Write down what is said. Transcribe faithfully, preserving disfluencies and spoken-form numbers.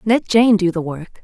Let Jane do the work.